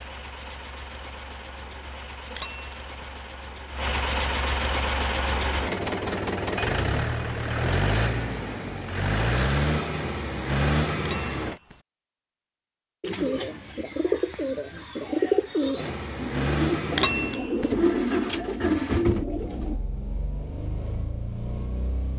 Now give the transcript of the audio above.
(no speech)